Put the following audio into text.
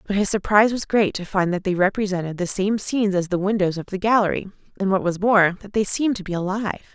but his surprise was great to find that they represented the same scenes as the windows of the gallery, and what was more, that they seemed to be alive.